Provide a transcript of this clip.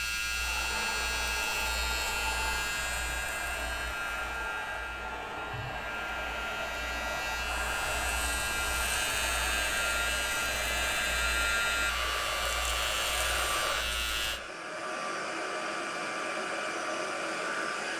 (no speech)